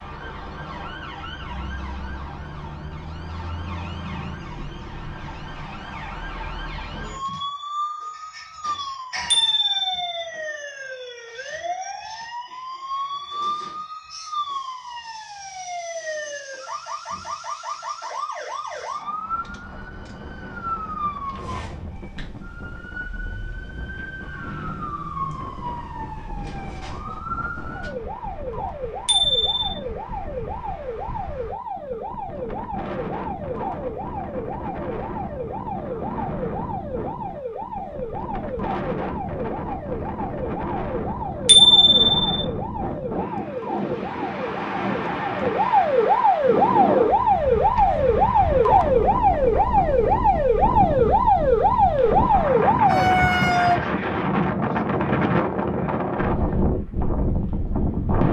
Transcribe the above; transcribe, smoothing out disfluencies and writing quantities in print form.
(no speech)